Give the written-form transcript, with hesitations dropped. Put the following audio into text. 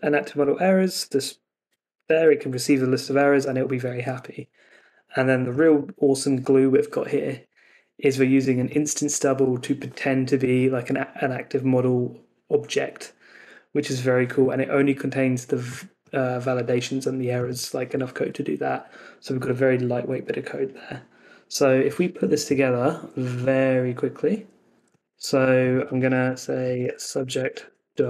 an active model errors, there it can receive a list of errors and it'll be very happy. And then the real awesome glue we've got here is we're using an instance double to pretend to be like an active model object, which is very cool, and it only contains the validations and the errors, like enough code to do that. So we've got a very lightweight bit of code there. So if we put this together very quickly, so I'm going to say subject.get